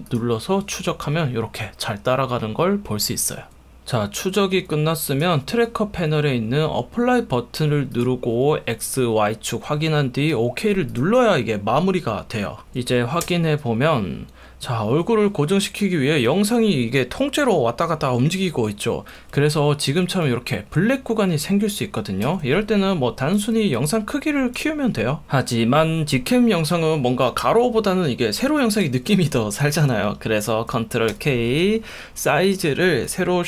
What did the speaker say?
눌러서 추적하면 이렇게 잘 따라가는 걸 볼 수 있어요. 자, 추적이 끝났으면 트래커 패널에 있는 어플라이 버튼을 누르고 X, Y축 확인한 뒤 OK를 눌러야 이게 마무리가 돼요. 이제 확인해 보면 자, 얼굴을 고정시키기 위해 영상이 이게 통째로 왔다 갔다 움직이고 있죠. 그래서 지금처럼 이렇게 블랙 구간이 생길 수 있거든요. 이럴 때는 뭐 단순히 영상 크기를 키우면 돼요. 하지만 Gcam 영상은 뭔가 가로보다는 이게 세로 영상이 느낌이 더 살잖아요. 그래서 컨트롤 K 사이즈를 세로